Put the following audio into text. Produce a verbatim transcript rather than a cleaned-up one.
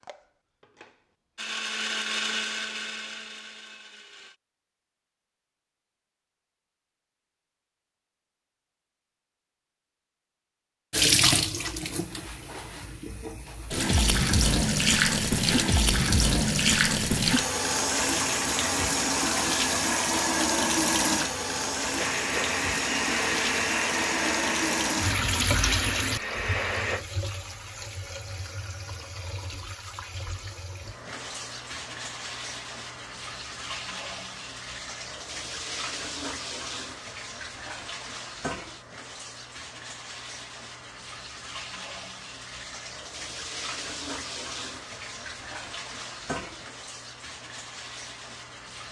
(no speech)